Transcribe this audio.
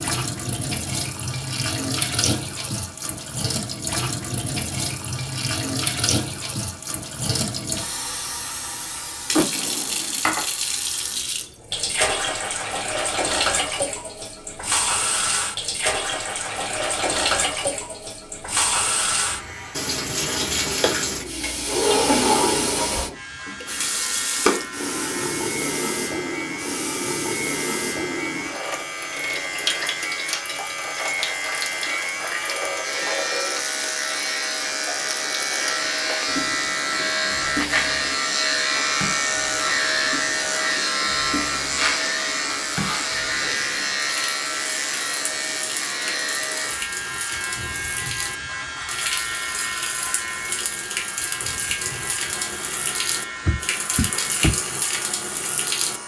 (no speech)